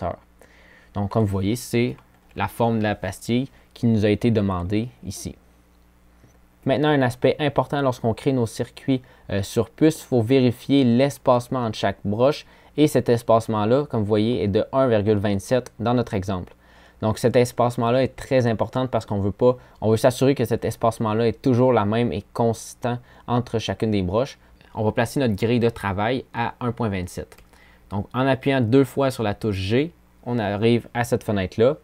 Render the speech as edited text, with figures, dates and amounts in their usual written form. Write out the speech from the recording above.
récepteur. Donc, comme vous voyez, c'est la forme de la pastille qui nous a été demandée ici. Maintenant, un aspect important lorsqu'on crée nos circuits sur puce, il faut vérifier l'espacement entre chaque broche. Et cet espacement-là, comme vous voyez, est de 1,27 dans notre exemple. Donc, cet espacement-là est très important parce qu'on veut s'assurer que cet espacement-là est toujours la même et constant entre chacune des broches. On va placer notre grille de travail à 1,27. Donc, en appuyant 2 fois sur la touche G, on arrive à cette fenêtre-là